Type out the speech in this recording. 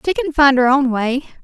She can find her own way.